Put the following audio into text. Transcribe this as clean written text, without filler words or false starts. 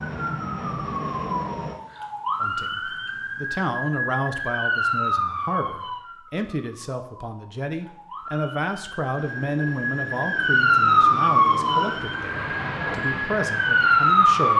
The town, aroused by all this noise in the harbor, emptied itself upon the jetty, and a vast crowd of men and women of all creeds and nationalities collected there to be present at the coming ashore